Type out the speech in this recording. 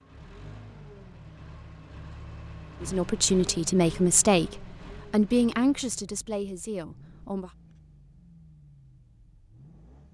It's an opportunity to make a mistake, and being anxious to display his zeal on behalf